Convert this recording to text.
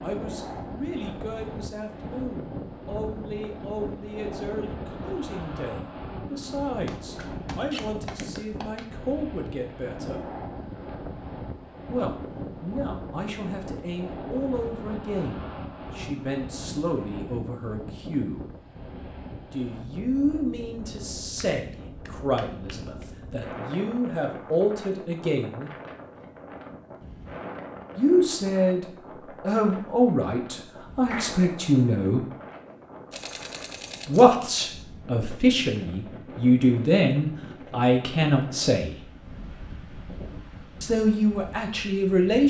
I was really good this afternoon. Only it's early closing day. Besides, I wanted to see if my cold would get better. Well, now I shall have to aim all over again. She bent slowly over her cue. Do you mean to say, cried Elizabeth, that you have altered again? You said, all right, I expect you know. What officially you do then, I cannot say. So you were actually a relation.